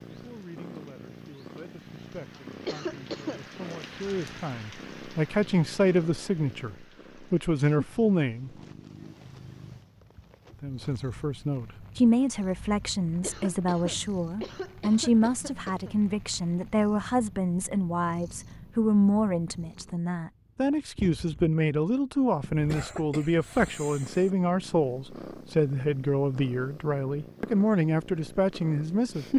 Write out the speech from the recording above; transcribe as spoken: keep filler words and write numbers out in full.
Before reading the letter, he was led to suspect that it was time for a somewhat curious time by catching sight of the signature, which was in her full name. That was since her first note. She made her reflections, Isabel was sure, and she must have had a conviction that there were husbands and wives who were more intimate than that. That excuse has been made a little too often in this school to be effectual in saving our souls, said the head girl of the year, dryly. The second morning after dispatching his missive,